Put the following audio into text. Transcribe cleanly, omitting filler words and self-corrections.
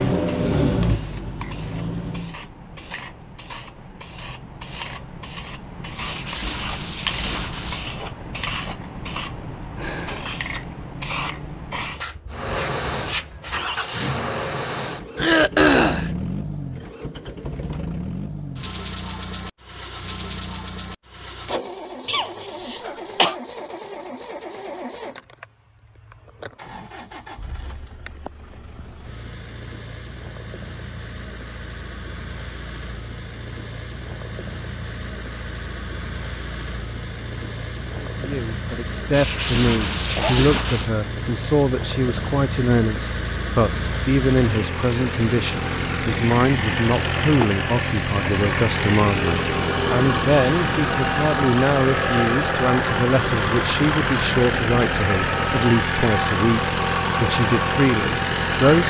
You, but it's death to me. He looked at her, and saw that she was quite in earnest, but, even in his present condition, his mind was not wholly occupied with Augusta Margaret, and then he could hardly now refuse to answer the letters which she would be sure to write to him at least twice a week, which he did freely. Rose